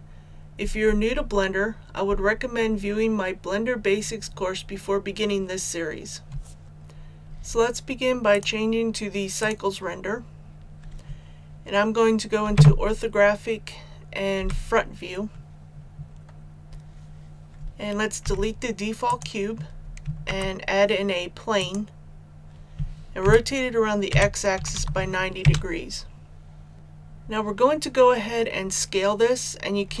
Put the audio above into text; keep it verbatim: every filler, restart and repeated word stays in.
If you're new to Blender, I would recommend viewing my Blender Basics course before beginning this series. So let's begin by changing to the Cycles render. And I'm going to go into Orthographic and Front View. And let's delete the default cube and add in a plane and rotate it around the x-axis by ninety degrees. Now we're going to go ahead and scale this, and you can